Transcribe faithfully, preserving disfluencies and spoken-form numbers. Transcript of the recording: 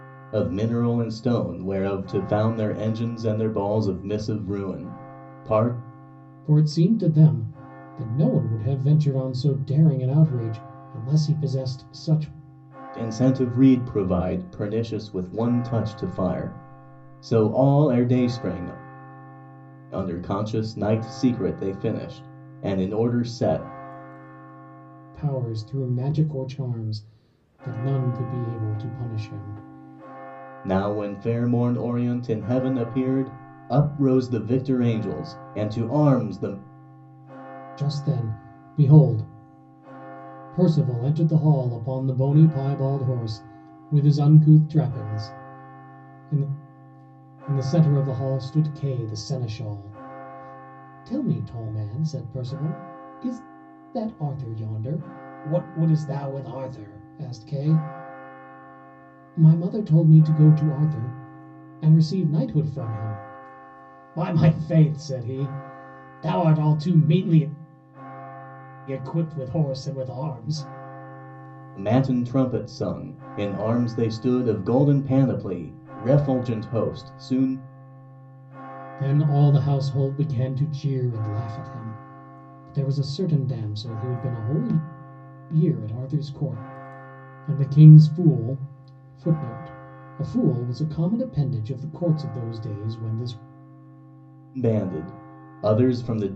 of mineral and stone, whereof to found their engines and their balls of missive ruin. Part. For it seemed to them that no one would have ventured on so daring an outrage unless he possessed such incentive reed provide, pernicious with one touch to fire. So all ere day spring, under conscious night secret they finished, and in order set powers through magic or charms, that none could be able to punish him. Now when fair morn orient in heaven appeared, up rose the victor angels, and to arms the... Just then, behold, Percival entered the hall upon the bony piebald horse, with his uncouth trappings. In the, in the center of the hall stood Kay the seneschal. "Tell me, tall man," said Percival, "is that Arthur yonder?" "What wouldest thou with Arthur?" asked Kay. "My mother told me to go to Arthur and receive knighthood from him." "By my faith," said he, "thou art all too meanly equipped with horse and with arms." Matin trumpets sung, in arms they stood of golden panoply, refulgent host, soon. Then all the household began to jeer and laugh at him. But there was a certain damsel who had been a whole year at Arthur's court, and the king's fool, footnote, a fool was a common appendage of the courts of those days when this banded, others from the